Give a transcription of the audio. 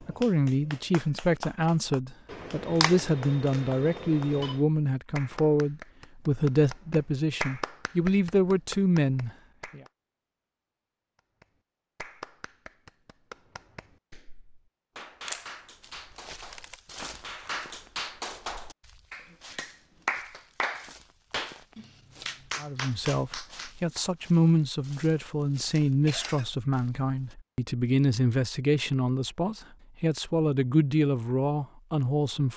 Accordingly, the Chief Inspector answered that all this had been done directly the old woman had come forward with her deposition. You believe there were 2 men? Yeah. Out of himself, he had such moments of dreadful, insane mistrust of mankind. To begin his investigation on the spot, he had swallowed a good deal of raw, unwholesome